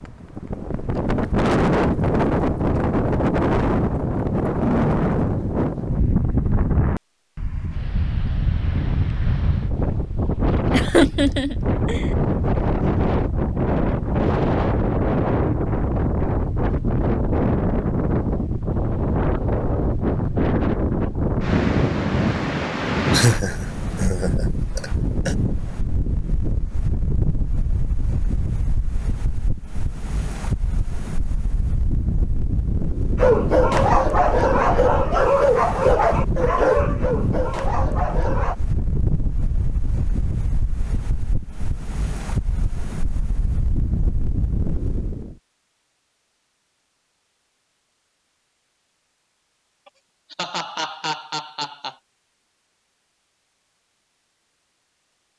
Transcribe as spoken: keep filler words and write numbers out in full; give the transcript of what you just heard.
(no speech)